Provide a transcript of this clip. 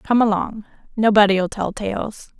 Come along. Nobody'll tell tales.